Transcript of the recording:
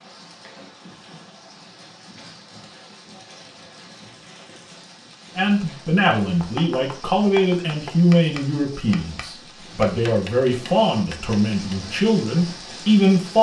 And benevolently, like cultivated and humane Europeans. But they are very fond of tormenting children, even